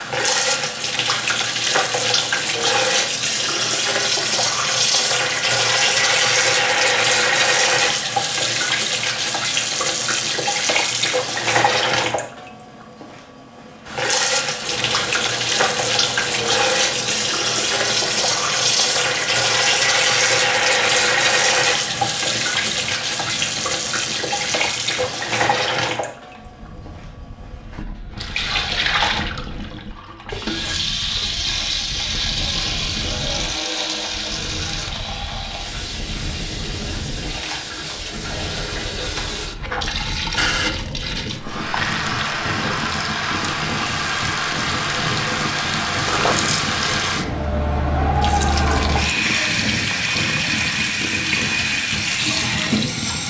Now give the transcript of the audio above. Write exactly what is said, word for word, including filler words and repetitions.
(no speech)